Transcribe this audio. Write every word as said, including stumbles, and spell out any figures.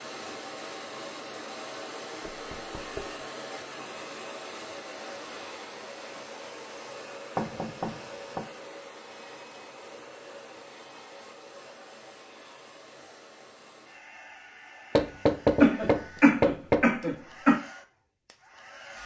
(no speech)